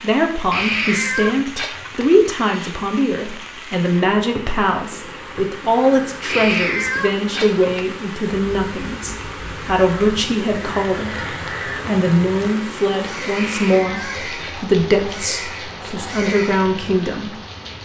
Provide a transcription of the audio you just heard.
Thereupon he stamped 3 times upon the earth, and the magic palace, with all its treasures, vanished away into the nothingness out of which he had called it, and the gnome fled once more to the depths of his underground kingdom.